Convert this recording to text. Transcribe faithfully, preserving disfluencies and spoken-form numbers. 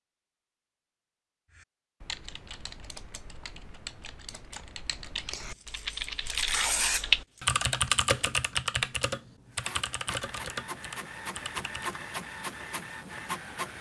(no speech)